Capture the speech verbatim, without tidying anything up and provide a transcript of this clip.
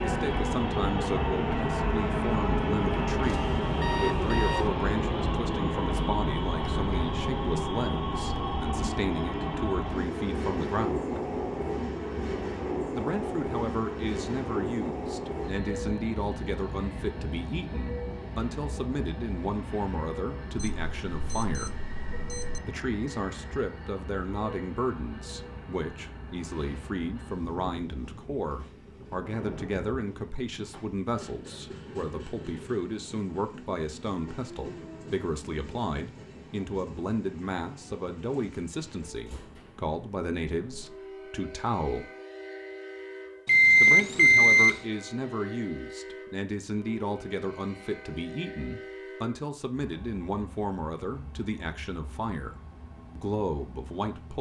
stick is sometimes a grotesquely formed limb of a tree, with three or four branches twisting from its body like so many shapeless legs, and sustaining it two or three feet from the ground. The breadfruit, however, is never used, and is indeed altogether unfit to be eaten, until submitted in one form or other to the action of fire. The trees are stripped of their nodding burdens, which, easily freed from the rind and core, are gathered together in capacious wooden vessels, where the pulpy fruit is soon worked by a stone pestle, vigorously applied, into a blended mass of a doughy consistency, called by the natives tutao. The breadfruit, however, is never used, and is indeed altogether unfit to be eaten, until submitted in one form or other to the action of fire. Globe of white pulp